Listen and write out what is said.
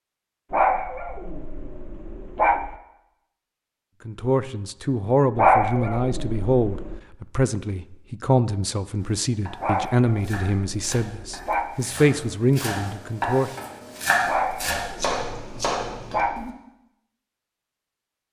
Contortions too horrible for human eyes to behold, but presently he calmed himself and proceeded. Rage animated him as he said this. His face was wrinkled into contortion.